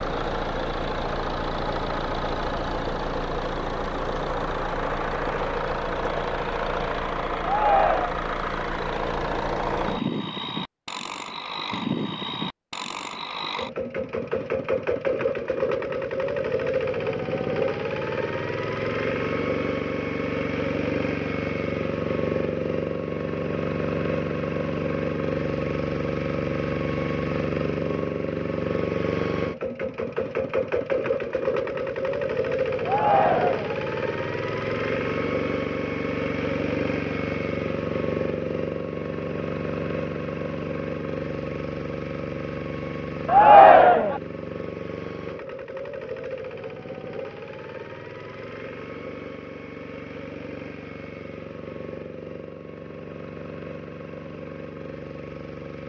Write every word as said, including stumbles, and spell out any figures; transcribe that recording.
(no speech)